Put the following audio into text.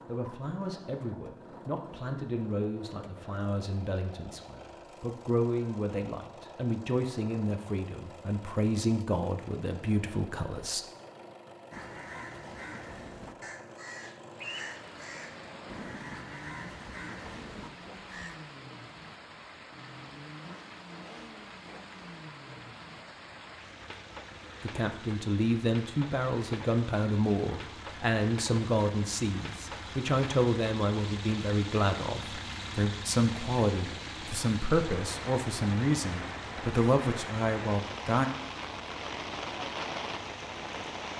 There were flowers everywhere, not planted in rows like the flowers in Bellington Square, but growing where they liked and rejoicing in their freedom and praising God with their beautiful colours. The captain to leave them 2 barrels of gunpowder more and some garden seeds, which I told them I would have been very glad of. For some quality, for some purpose, or for some reason, but the love which I, well, God